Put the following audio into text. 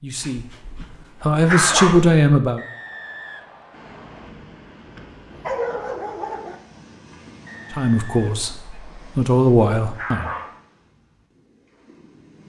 You see, however stupid I am about time, of course, not all the while. No.